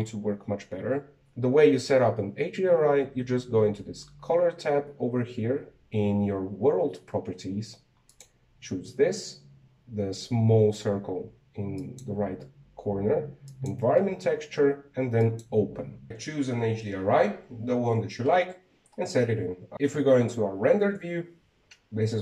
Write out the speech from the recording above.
to work much better. The way you set up an HDRI, you just go into this color tab over here in your world properties, choose this, the small circle in the right corner, environment texture, and then open. Choose an HDRI, the one that you like, and set it in. If we go into our rendered view, this is